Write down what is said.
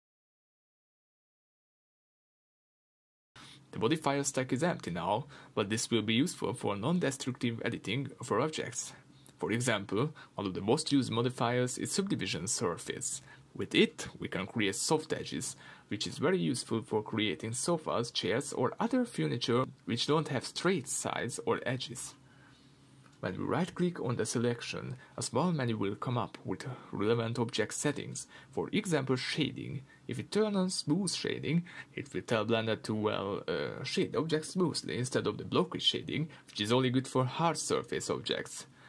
The body file stack is empty now, but this will be useful for non-destructive editing for objects. For example, one of the most used modifiers is subdivision surface. With it, we can create soft edges, which is very useful for creating sofas, chairs, or other furniture which don't have straight sides or edges. When we right-click on the selection, a small menu will come up with relevant object settings, for example shading. If we turn on smooth shading, it will tell Blender to shade objects smoothly instead of the blocky shading, which is only good for hard surface objects.